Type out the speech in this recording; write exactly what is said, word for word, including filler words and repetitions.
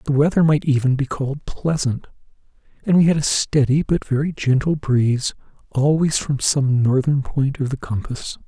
The weather might even be called pleasant, and we had a steady but very gentle breeze, always from some northern point of the compass.